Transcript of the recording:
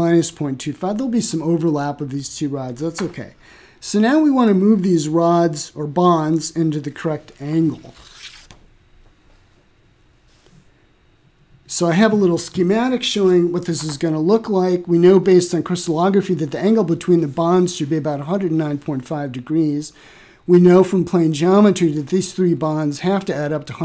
minus 0.25. There'll be some overlap of these two rods. That's okay. So now we want to move these rods or bonds into the correct angle. So I have a little schematic showing what this is going to look like. We know based on crystallography that the angle between the bonds should be about 109.5 degrees. We know from plane geometry that these three bonds have to add up to